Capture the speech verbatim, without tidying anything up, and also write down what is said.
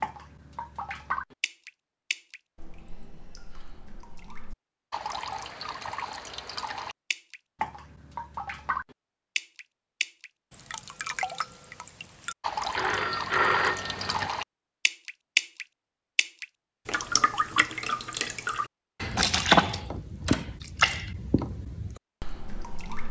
(no speech)